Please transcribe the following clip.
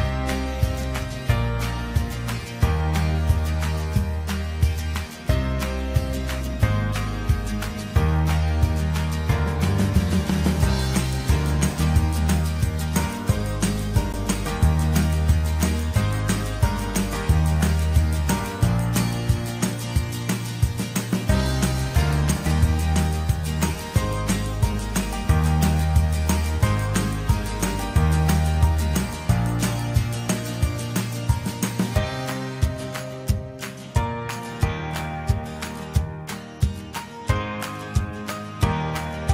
(no speech)